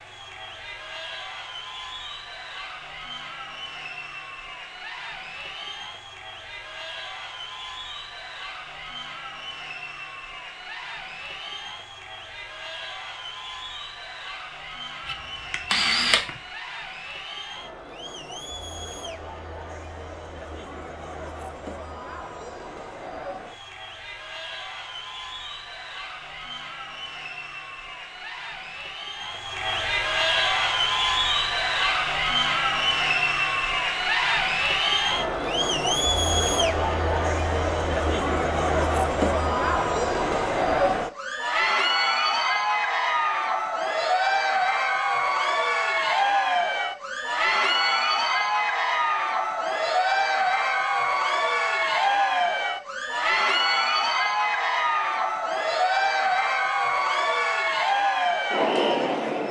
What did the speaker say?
(no speech)